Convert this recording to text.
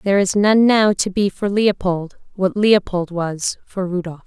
There is none now to be for Leopold what Leopold was for Rudolph.